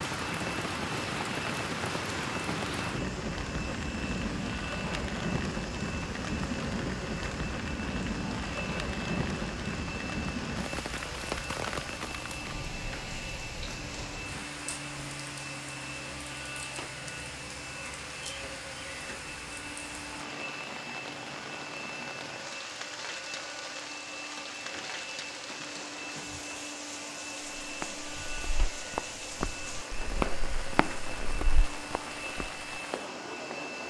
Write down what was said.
(no speech)